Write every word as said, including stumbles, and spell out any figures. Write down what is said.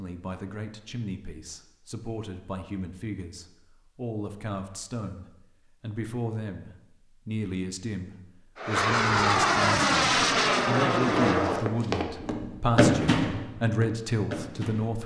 by the great chimney-piece, supported by human figures, all of carved stone, and before them, nearly as dim, was the lovely view of the woodland, pasture, and red tilth to the north.